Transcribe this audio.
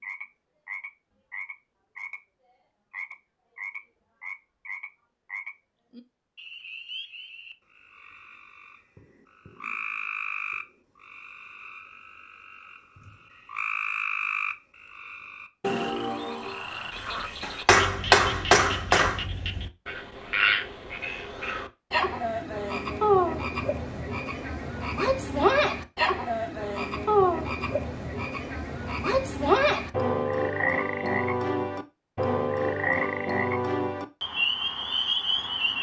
What's that? What's that?